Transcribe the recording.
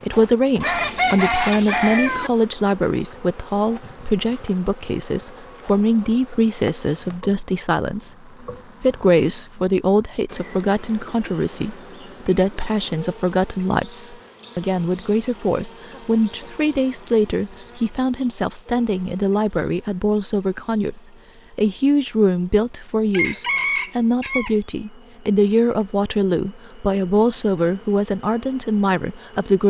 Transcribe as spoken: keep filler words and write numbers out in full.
It was arranged on the plan of many college libraries with tall, projecting bookcases forming deep recesses of dusty silence, fit graves for the old hates of forgotten controversy, the dead passions of forgotten lives. Again with greater force, when three days later he found himself standing in the library at Borlsover-Conyers, a huge room built for use, and not for beauty, in the year of Waterloo, by a Borlsover who was an ardent admirer of the great